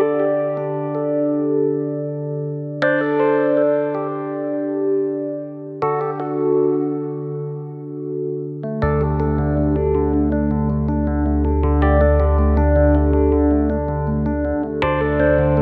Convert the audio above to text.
(no speech)